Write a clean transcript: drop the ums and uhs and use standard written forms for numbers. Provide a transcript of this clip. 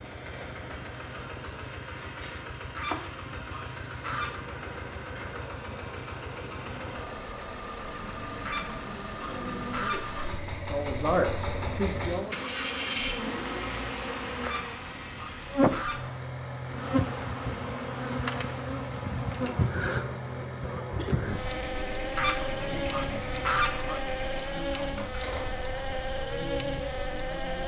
Nolan's Arts. Teach geology.